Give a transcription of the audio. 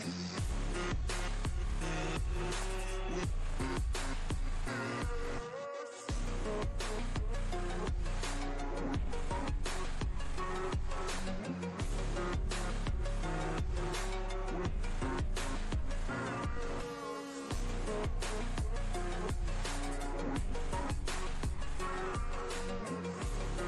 (no speech)